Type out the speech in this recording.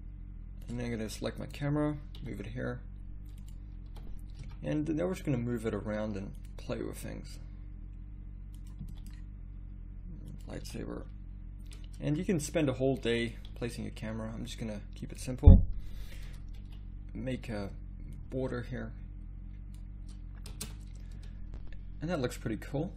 And then I'm going to select my camera, move it here. And now we're just going to move it around and play with things. Lightsaber. And you can spend a whole day placing your camera. I'm just going to keep it simple. Make a border here. And that looks pretty cool.